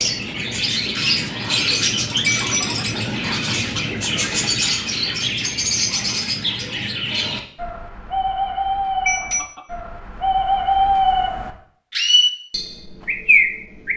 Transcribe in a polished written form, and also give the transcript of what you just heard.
(no speech)